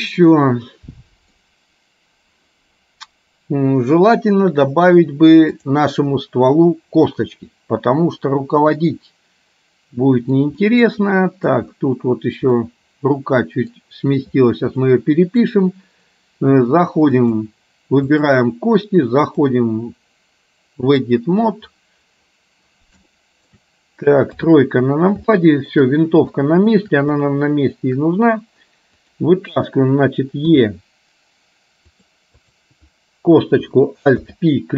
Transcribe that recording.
Еще желательно добавить бы нашему стволу косточки, потому что руководить будет неинтересно. Так, тут вот еще рука чуть сместилась, сейчас мы ее перепишем. Заходим, выбираем кости, заходим в Edit Mode. Так, тройка на нампаде, все, винтовка на месте, она нам на месте и нужна. Вытаскиваем, значит, косточку Alt-P.